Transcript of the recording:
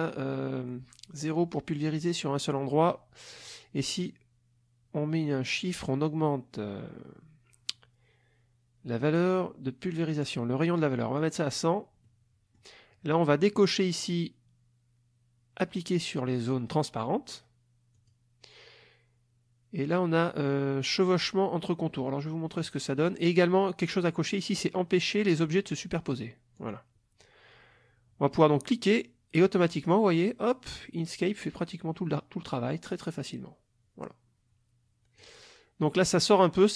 0 pour pulvériser sur un seul endroit. Et si on met un chiffre, on augmente la valeur de pulvérisation, le rayon de la valeur. On va mettre ça à 100. Là, on va décocher ici, appliquer sur les zones transparentes. Et là, on a chevauchement entre contours. Alors, je vais vous montrer ce que ça donne. Et également, quelque chose à cocher ici, c'est empêcher les objets de se superposer. Voilà. On va pouvoir donc cliquer et automatiquement, vous voyez, hop, Inkscape fait pratiquement tout le travail très très facilement. Voilà. Donc là, ça sort un peu.